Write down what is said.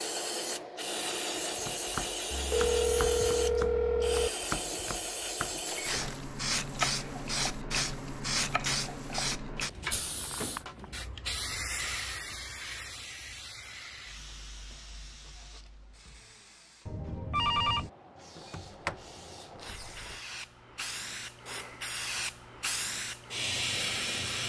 (no speech)